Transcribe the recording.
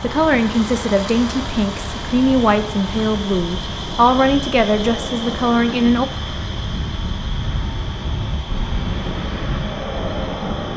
The coloring consisted of dainty pinks, creamy whites, and pale blues, all running together just as the coloring in an